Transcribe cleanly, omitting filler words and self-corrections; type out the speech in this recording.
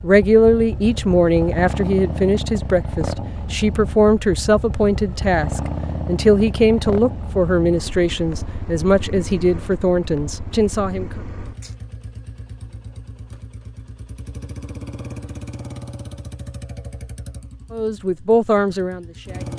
Regularly each morning after he had finished his breakfast, she performed her self-appointed task, until he came to look for her ministrations as much as he did for Thornton's. Thornton saw him come. With both arms around the shaggy